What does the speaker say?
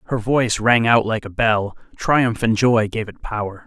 Her voice rang out like a bell. Triumph and joy gave it power.